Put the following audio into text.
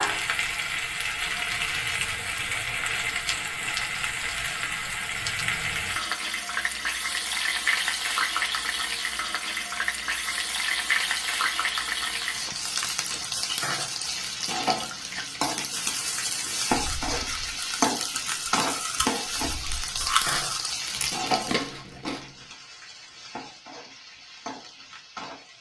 (no speech)